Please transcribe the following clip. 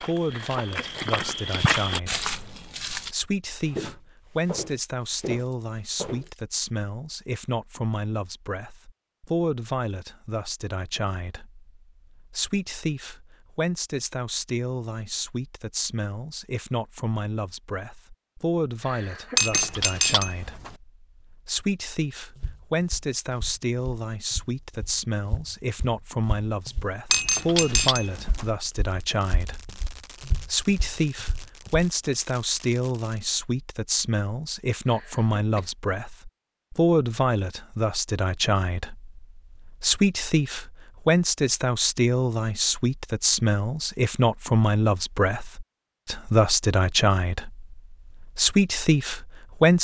Poured violet, thus did I chide. Sweet thief, whence didst thou steal thy sweet that smells, if not from my love's breath? Poured violet, thus did I chide. Sweet thief, whence didst thou steal thy sweet that smells, if not from my love's breath? Poured violet, thus did I chide. Sweet thief, whence didst thou steal thy sweet that smells, if not from my love's breath? Poured violet, thus did I chide. Sweet thief, whence didst thou steal thy sweet that smells, if not from my love's breath? Poured violet, thus did I chide. Sweet thief, whence didst thou steal thy sweet that smells, if not from my love's breath? Thus did I chide. Sweet thief, whence